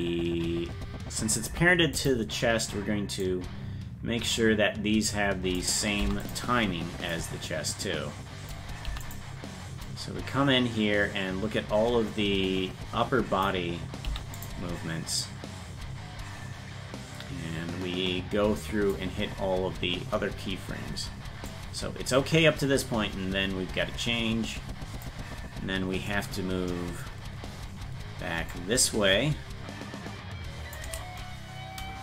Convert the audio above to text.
since it's parented to the chest, we're going to make sure that these have the same timing as the chest too. So we come in here and look at all of the upper body movements. And we go through and hit all of the other keyframes. So it's okay up to this point, and then we've got to change. And then we have to move back this way.